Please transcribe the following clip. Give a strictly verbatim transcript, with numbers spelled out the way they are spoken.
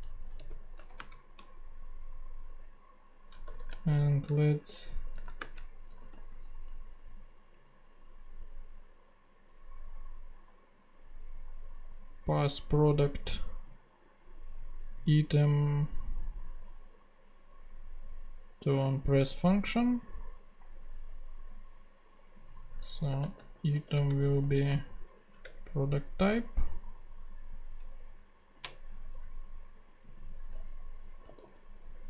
And let's pass product item to onPress function. So item will be product type.